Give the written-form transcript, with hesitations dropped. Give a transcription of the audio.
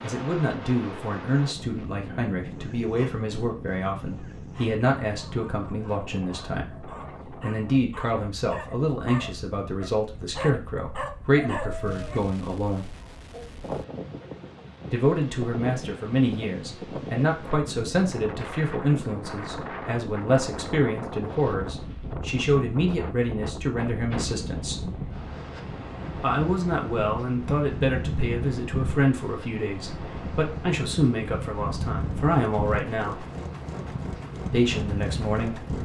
as it would not do for an earnest student like Heinrich to be away from his work very often. He had not asked to accompany Lottchen this time, and indeed Karl himself, a little anxious about the result of the scarecrow, greatly preferred going alone. Devoted to her master for many years, and not quite so sensitive to fearful influences as when less experienced in horrors, she showed immediate readiness to render him assistance. "I was not well, and thought it better to pay a visit to a friend for a few days, but I shall soon make up for lost time, for I am all right now." Patient the next morning,